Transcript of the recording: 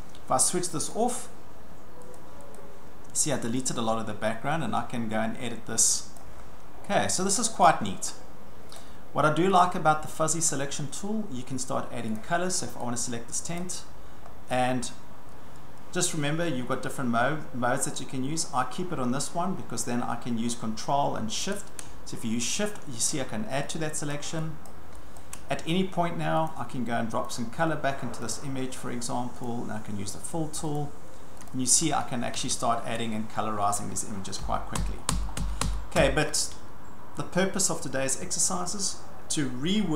If I switch this off, see I deleted a lot of the background and I can go and edit this. Okay, so this is quite neat. What I do like about the fuzzy selection tool, you can start adding colors. So if I want to select this tent, and just remember you've got different modes that you can use. I keep it on this one because then I can use Control and Shift. So if you use Shift, you see I can add to that selection. At any point now, I can go and drop some color back into this image, for example, and I can use the Fill tool. And you see I can actually start adding and colorizing these images quite quickly. Okay, but the purpose of today's exercise is to rework